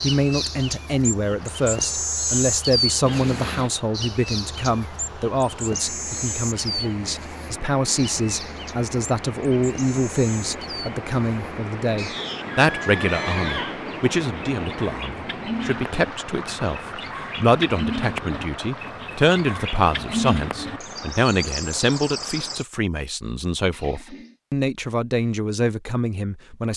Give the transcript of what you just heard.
He may not enter anywhere at the first, unless there be someone of the household who bid him to come, though afterwards he can come as he please. His power ceases, as does that of all evil things, at the coming of the day. That regular army, which is a dear little army, should be kept to itself, blooded on detachment duty, turned into the paths of science, and now and again assembled at feasts of Freemasons and so forth. The nature of our danger was overcoming him when I